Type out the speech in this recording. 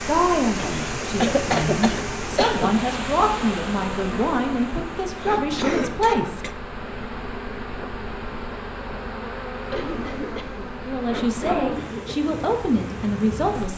Diana, she exclaimed, someone has robbed me of my good wine and put this rubbish in its place. Well, as you say, she will open it, and the result will